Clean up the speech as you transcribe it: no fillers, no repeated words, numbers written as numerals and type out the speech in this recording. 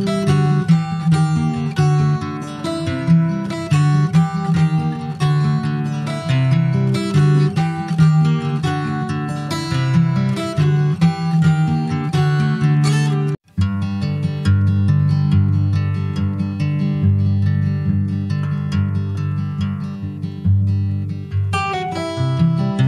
(no speech)